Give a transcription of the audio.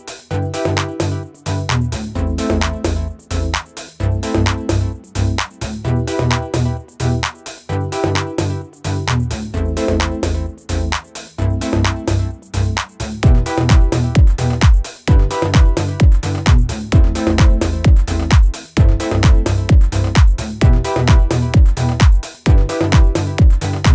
(no speech)